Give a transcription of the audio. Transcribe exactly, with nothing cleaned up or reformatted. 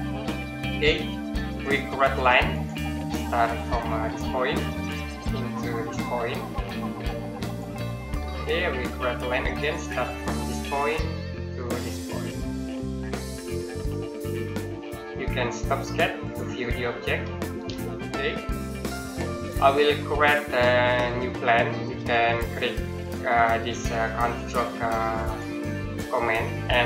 Okay, we correct line, start from uh, this point into this point. Okay, we correct line again, start from this point to this point. You can stop sketch to view the object. Okay, I will create a new plan. You can click uh, this uh, control uh, command and